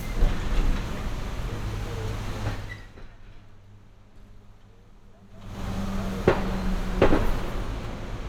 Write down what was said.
(no speech)